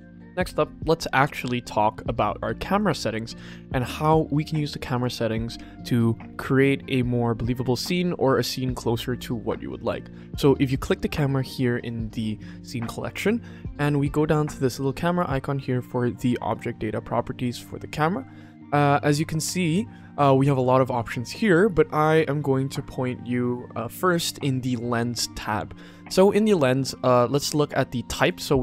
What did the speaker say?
Next up, let's actually talk about our camera settings and how we can use the camera settings to create a more believable scene or a scene closer to what you would like. So if you click the camera here in the scene collection and we go down to this little camera icon here for the object data properties for the camera, as you can see, we have a lot of options here, but I am going to point you first in the lens tab. So in the lens, let's look at the type. So